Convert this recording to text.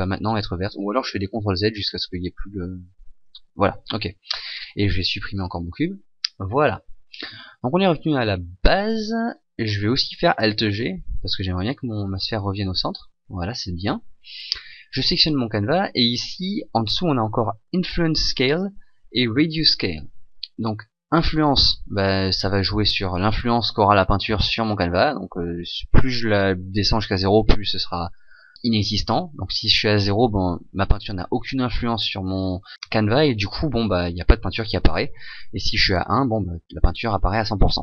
va maintenant être verte, ou alors je fais des CTRL Z jusqu'à ce qu'il n'y ait plus de... Voilà, ok. Et je vais supprimer encore mon cube. Voilà. Donc on est revenu à la base. Je vais aussi faire Alt G, parce que j'aimerais bien que ma sphère revienne au centre. Voilà, c'est bien. Je sélectionne mon canevas, et ici, en dessous, on a encore Influence Scale et Reduce Scale. Donc, influence, ça va jouer sur l'influence qu'aura la peinture sur mon canevas. Donc, plus je la descends jusqu'à 0, plus ce sera inexistant. Donc si je suis à 0, ma peinture n'a aucune influence sur mon canevas et du coup il n'y a pas de peinture qui apparaît. Et si je suis à 1, la peinture apparaît à 100%.